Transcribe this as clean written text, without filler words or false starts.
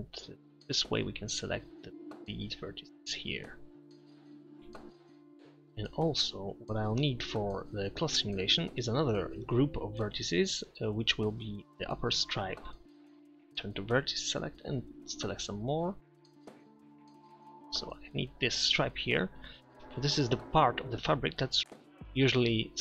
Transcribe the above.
this way we can select these vertices here. And also, what I'll need for the cloth simulation is another group of vertices, which will be the upper stripe. Turn to vertex, select, and select some more. So I need this stripe here. This is the part of the fabric that's usually